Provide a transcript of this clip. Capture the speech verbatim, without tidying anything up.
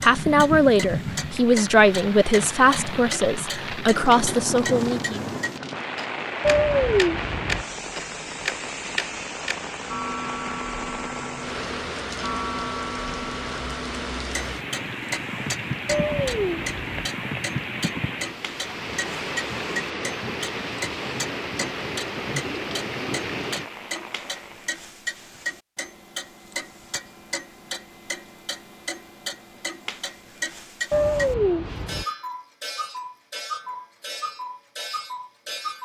Half an hour later, he was driving with his fast horses across the Sokolniki.